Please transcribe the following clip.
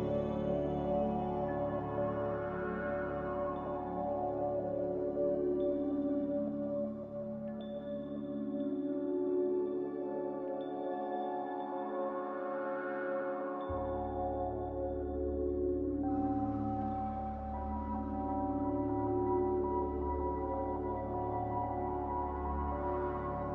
(no speech)